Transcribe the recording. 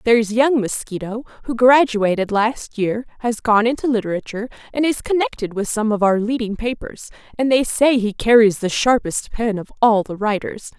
There's Young Mosquito, who graduated last year, has gone into literature, and is connected with some of our leading papers, and they say he carries the sharpest pen of all the writers.